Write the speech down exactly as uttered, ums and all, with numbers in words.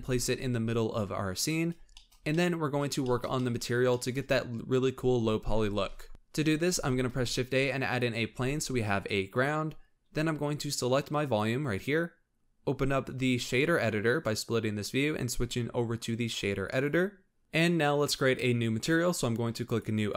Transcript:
place it in the middle of our scene. And then we're going to work on the material to get that really cool low poly look. To do this, I'm going to press Shift A and add in a plane so we have a ground. Then I'm going to select my volume right here, open up the shader editor by splitting this view and switching over to the shader editor. And now let's create a new material. So I'm going to click a new